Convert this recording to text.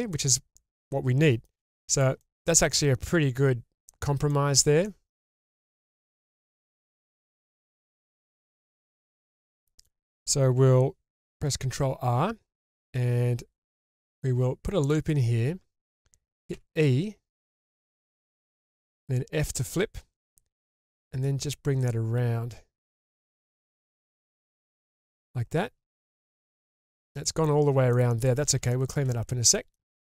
which is what we need. So that's actually a pretty good compromise there. So we'll press Control R and we will put a loop in here, hit E, then F to flip, and then just bring that around like that. That's gone all the way around there. That's okay. We'll clean that up in a sec.